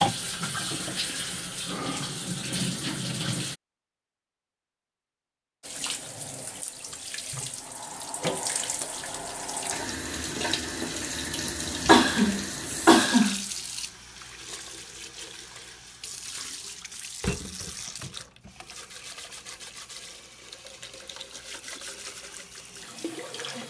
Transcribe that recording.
(no speech)